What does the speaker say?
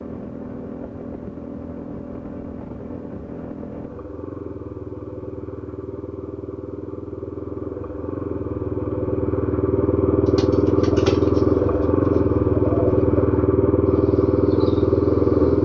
(no speech)